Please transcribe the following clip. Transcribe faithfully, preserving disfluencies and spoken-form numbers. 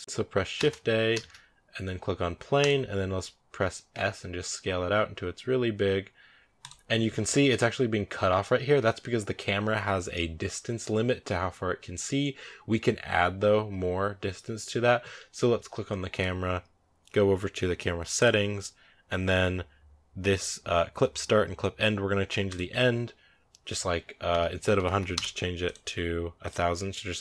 So press Shift A and then click on plane, and then let's press S and just scale it out until it's really big. And you can see it's actually being cut off right here. That's because the camera has a distance limit to how far it can see. We can add, though, more distance to that. So let's click on the camera, go over to the camera settings, and then this uh, clip start and clip end, we're going to change the end. Just like uh, instead of one hundred, just change it to one thousand. So just